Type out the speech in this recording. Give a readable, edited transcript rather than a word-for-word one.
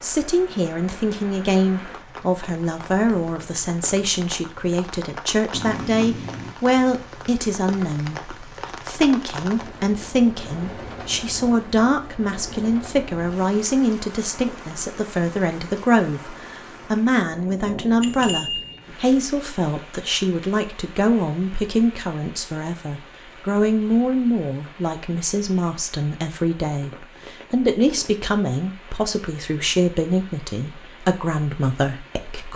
Sitting here and thinking again of her lover or of the sensation she'd created at church that day, well, it is unknown. Thinking and thinking, she saw a dark masculine figure arising into distinctness at the further end of the grove, a man without an umbrella. Hazel felt that she would like to go on picking currants forever, growing more and more like Mrs. Marston every day, and at least becoming, possibly through sheer benignity, a grandmother.